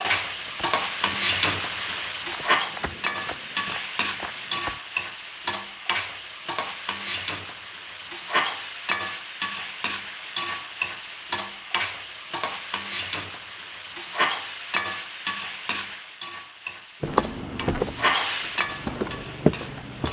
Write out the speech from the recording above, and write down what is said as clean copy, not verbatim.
(no speech)